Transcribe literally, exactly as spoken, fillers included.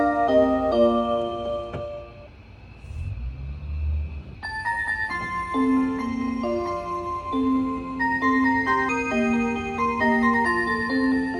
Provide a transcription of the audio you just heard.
(no speech)